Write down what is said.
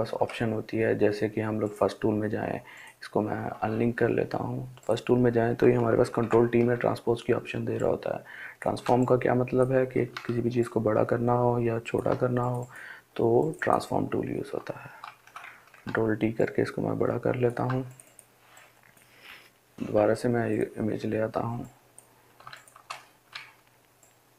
पास option होती है, जैसे कि हम लोग फर्स्ट टूल में जाएं, इसको मैं अनलिंक कर लेता हूं। फर्स्ट टूल में जाएं तो ये हमारे पास कंट्रोल टी में ट्रांसपोज की ऑप्शन दे रहा होता है। ट्रांसफॉर्म का क्या मतलब है कि किसी भी चीज़ को बड़ा करना हो या छोटा करना हो तो ट्रांसफॉर्म टूल यूज़ होता है। कंट्रोल टी करके इसको मैं बड़ा कर लेता हूँ। दोबारा से मैं इमेज ले आता हूँ।